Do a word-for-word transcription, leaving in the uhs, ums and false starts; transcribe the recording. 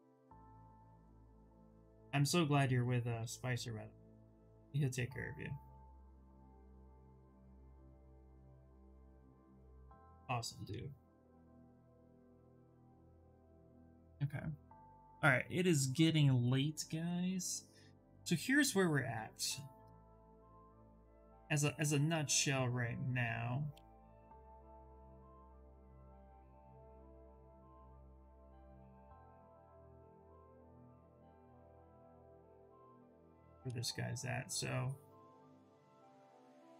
I'm so glad you're with uh, Spicer, Red. He'll take care of you. Awesome, dude. Okay. Alright, it is getting late, guys. So here's where we're at. As a, as a nutshell right now. Where this guy's at, so